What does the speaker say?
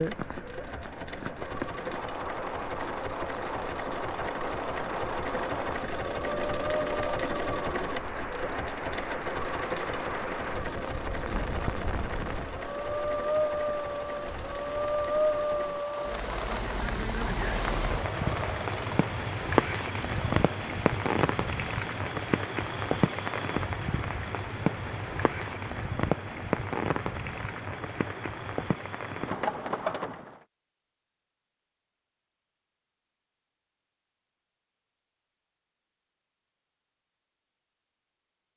(no speech)